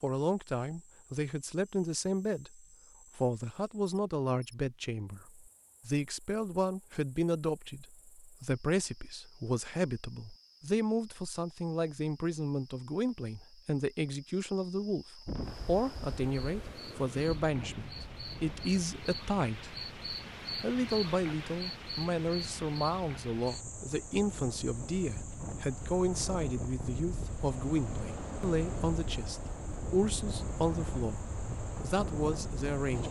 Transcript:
For a long time, they had slept in the same bed, for the hut was not a large bedchamber. The expelled one had been adopted. The precipice was habitable. They moved for something like the imprisonment of Gwynplaine and the execution of the wolf, or, at any rate, for their banishment. It is a tide. Little by little, manners surmount the law. The infancy of Dea had coincided with the youth of Gwynplaine. Lay on the chest, Ursus on the floor. That was the arrangement.